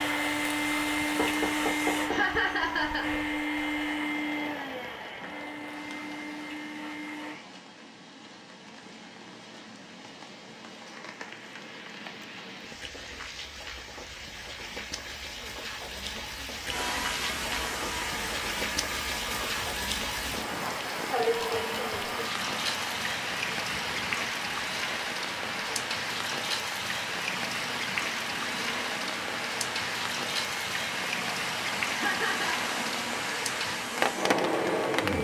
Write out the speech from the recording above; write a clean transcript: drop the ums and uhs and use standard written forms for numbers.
(no speech)